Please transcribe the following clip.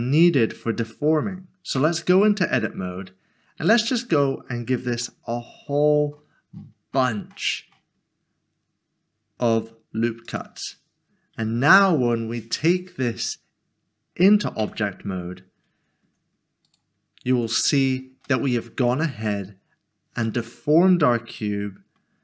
needed for deforming. So let's go into edit mode and let's just go and give this a whole bunch of loop cuts. And now when we take this into object mode, you will see that we have gone ahead and deformed our cube